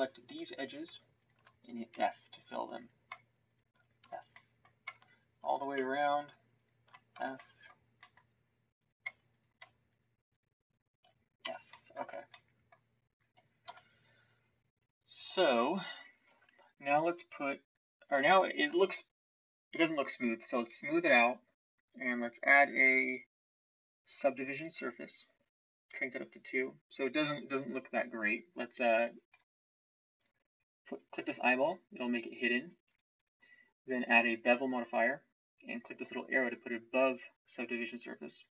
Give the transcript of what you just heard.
Select these edges and hit F to fill them. F. All the way around. F. F. Okay. So now let's put, or now it doesn't look smooth, so let's smooth it out and let's add a subdivision surface. Crank that up to 2, so it doesn't look that great. Let's click this eyeball, it'll make it hidden. Then add a bevel modifier and click this little arrow to put it above subdivision surface.